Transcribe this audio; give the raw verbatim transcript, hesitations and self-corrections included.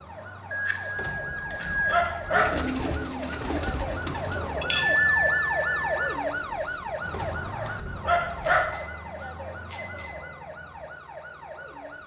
(no speech)